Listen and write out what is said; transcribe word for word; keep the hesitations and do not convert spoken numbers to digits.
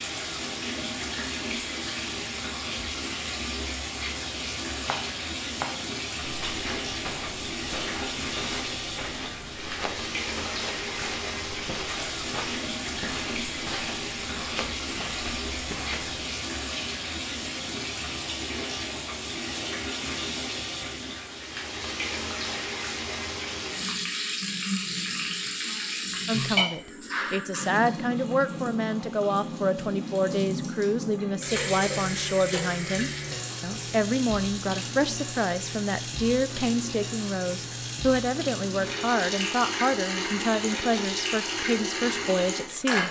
Come of it. It's a sad kind of work for a man to go off for a twenty-four days' cruise, leaving a sick wife on shore behind him. Every morning brought a fresh surprise from that dear, painstaking Rose, who had evidently worked hard and thought harder in contriving pleasures for Katy's first voyage at sea.